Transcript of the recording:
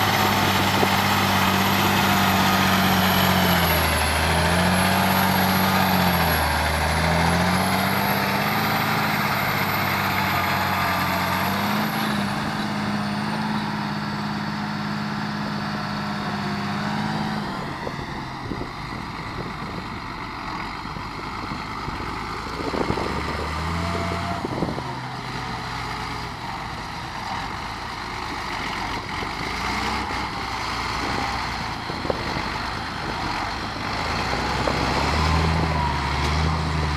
(no speech)